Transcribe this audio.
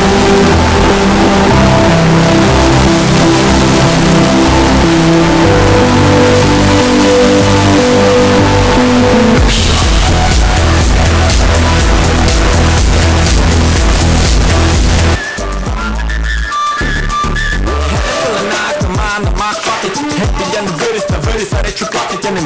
Hep bir yanı verirse sarı çupak